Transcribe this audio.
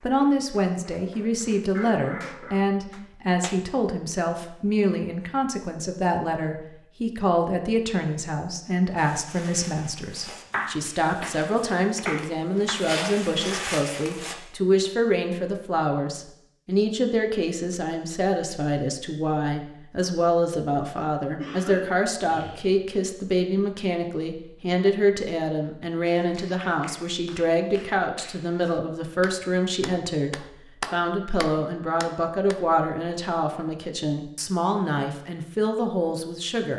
But on this Wednesday he received a letter, and, as he told himself, merely in consequence of that letter, he called at the attorney's house and asked for Miss Masters. She stopped several times to examine the shrubs and bushes closely, to wish for rain for the flowers. In each of their cases I am satisfied as to why, as well as about Father. As their car stopped, Kate kissed the baby mechanically, handed her to Adam, and ran into the house, where she dragged a couch to the middle of the first room she entered, found a pillow, and brought a bucket of water and a towel from the kitchen, a small knife, and filled the holes with sugar.